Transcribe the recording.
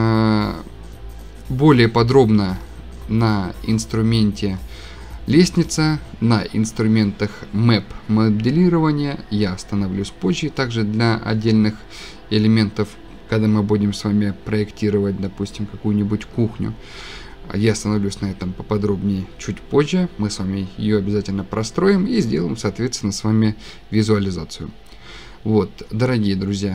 более подробно на инструменте лестница, на инструментах Map моделирования я остановлюсь позже. Также для отдельных элементов, когда мы будем с вами проектировать, допустим, какую-нибудь кухню, я остановлюсь на этом поподробнее чуть позже. Мы с вами ее обязательно простроим и сделаем, соответственно, с вами визуализацию. Вот, дорогие друзья,